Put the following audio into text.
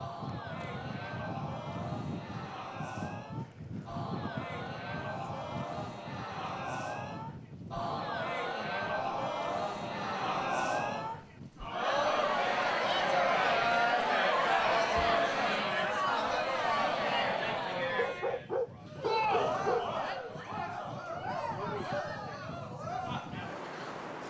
(no speech)